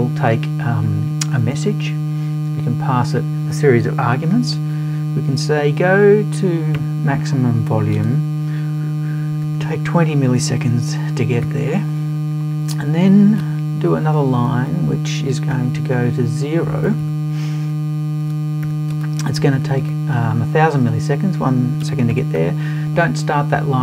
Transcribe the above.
We'll take a message. We can pass it a series of arguments. We can say go to maximum volume, take 20 milliseconds to get there, and then do another line which is going to go to 0. It's going to take 1000 milliseconds, 1 second to get there. Don't start that line